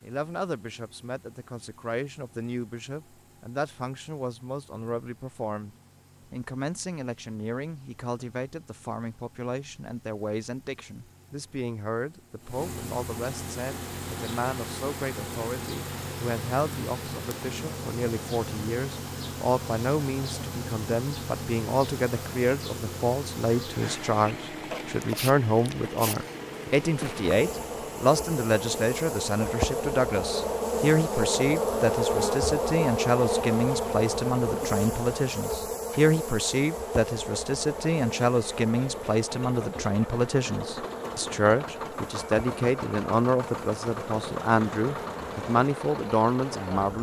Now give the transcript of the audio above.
11 other bishops met at the consecration of the new bishop, and that function was most honorably performed. In commencing electioneering, he cultivated the farming population and their ways and diction. This being heard, the Pope and all the rest said that a man of so great authority, who had held the office of a bishop for nearly 40 years, ought by no means to be condemned, but being altogether cleared of the faults laid to his charge, should return home with honor. 1858, lost in the legislature the senatorship to Douglas. Here he perceived that his rusticity and shallow skimmings placed him under the trained politicians. His church, which is dedicated in honor of the blessed apostle Andrew, with manifold adornments and marvelous